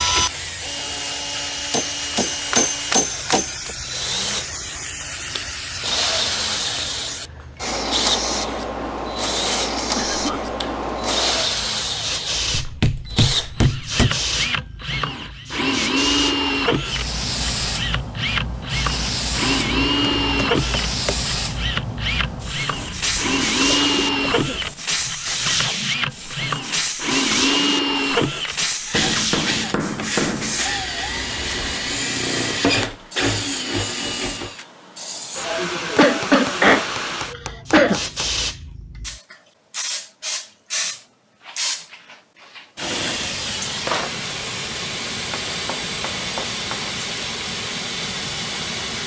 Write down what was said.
(no speech)